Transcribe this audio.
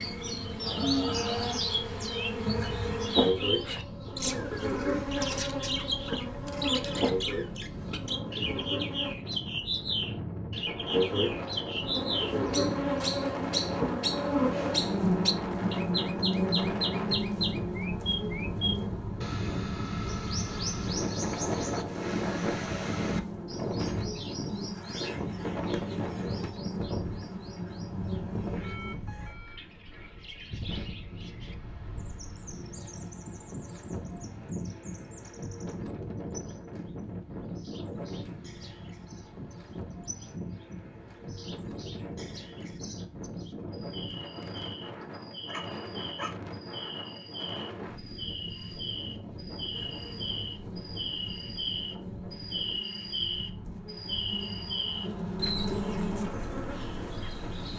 (no speech)